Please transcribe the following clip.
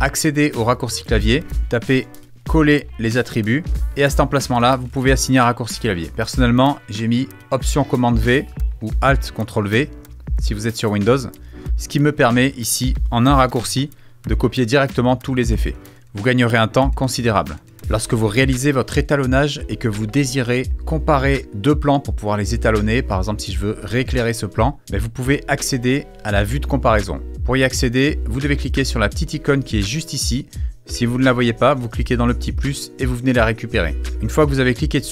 accéder au raccourci clavier, tapez coller les attributs et à cet emplacement-là, vous pouvez assigner un raccourci clavier. Personnellement, j'ai mis option commande V ou Alt CTRL V si vous êtes sur Windows, ce qui me permet ici, en un raccourci, de copier directement tous les effets. Vous gagnerez un temps considérable. Lorsque vous réalisez votre étalonnage et que vous désirez comparer deux plans pour pouvoir les étalonner, par exemple si je veux rééclairer ce plan, vous pouvez accéder à la vue de comparaison. Pour y accéder, vous devez cliquer sur la petite icône qui est juste ici. Si vous ne la voyez pas, vous cliquez dans le petit plus et vous venez la récupérer. Une fois que vous avez cliqué dessus,